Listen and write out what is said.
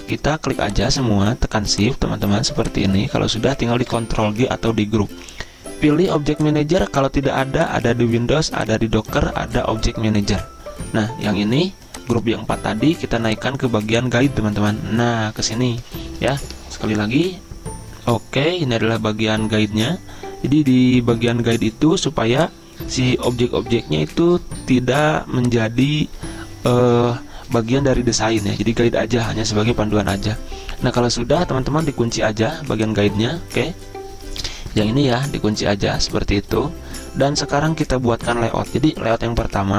Kita klik aja semua, tekan shift teman-teman seperti ini. Kalau sudah tinggal di Ctrl G atau di grup. Pilih Object Manager, kalau tidak ada di Windows, ada di Docker, ada Object Manager. Nah, yang ini grup yang 4 tadi kita naikkan ke bagian guide teman-teman. Nah, ke sini ya. Sekali lagi. Oke, ini adalah bagian guide-nya. Jadi di bagian guide itu supaya si objek-objeknya itu tidak menjadi bagian dari desain ya. Jadi guide aja, hanya sebagai panduan aja. Nah, kalau sudah teman-teman dikunci aja bagian guide-nya. Oke. Yang ini ya dikunci aja seperti itu. Dan sekarang kita buatkan layout. Jadi layout yang pertama